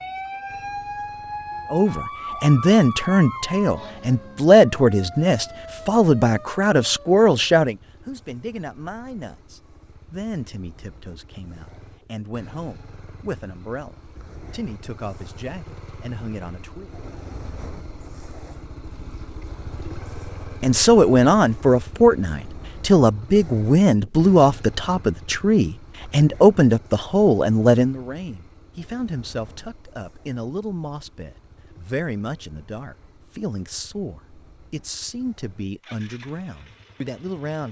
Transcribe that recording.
over, and then turned tail and fled toward his nest, followed by a crowd of squirrels shouting, "Who's been digging up my nuts?" Then Timmy Tiptoes came out and went home with an umbrella. Timmy took off his jacket and hung it on a twig. And so it went on for a fortnight, till a big wind blew off the top of the tree and opened up the hole and let in the rain. He found himself tucked up in a little moss bed, very much in the dark, feeling sore. It seemed to be underground, through that little round